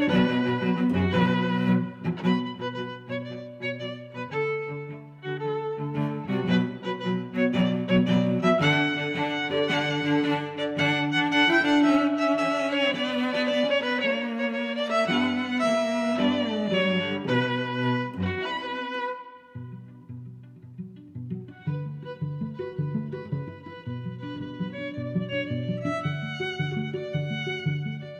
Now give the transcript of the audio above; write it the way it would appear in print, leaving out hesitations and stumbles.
(no speech)